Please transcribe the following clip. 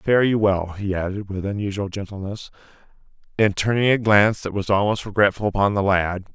"Fare you well," he added, with unusual gentleness, and turning a glance that was almost regretful upon the lad,